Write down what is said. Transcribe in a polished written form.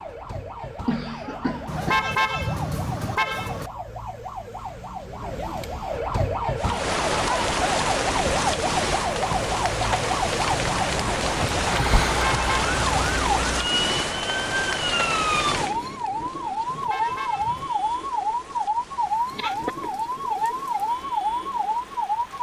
(no speech)